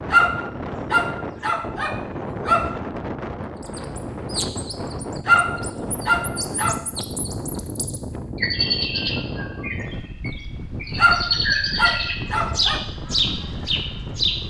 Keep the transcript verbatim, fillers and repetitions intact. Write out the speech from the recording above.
You